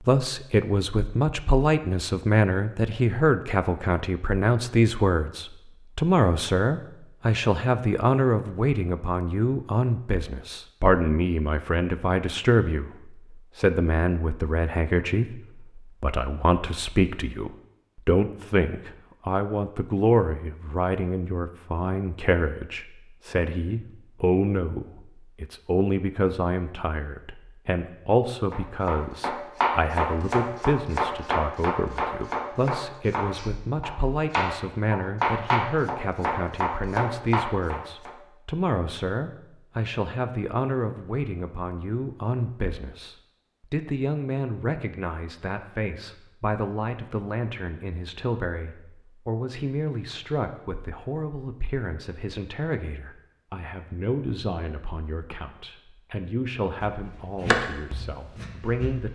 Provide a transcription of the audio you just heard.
Thus it was with much politeness of manner that he heard Cavalcanti pronounce these words: "Tomorrow, sir, I shall have the honor of waiting upon you on business." "Pardon me, my friend, if I disturb you," said the man with the red handkerchief, "but I want to speak to you. Don't think I want the glory of riding in your fine carriage," said he. "Oh no, it's only because I am tired, and also because I have a little business to talk over with you." Thus it was with much politeness of manner that he heard Cavalcanti pronounce these words: "Tomorrow, sir, I shall have the honor of waiting upon you on business." Did the young man recognize that face by the light of the lantern in his tilbury, or was he merely struck with the horrible appearance of his interrogator? "I have no design upon your count, and you shall have him all to yourself." Bringing the